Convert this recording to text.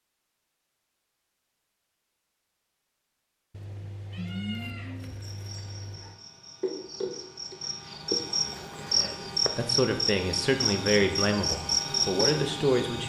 That sort of thing is certainly very blamable. But what are the stories which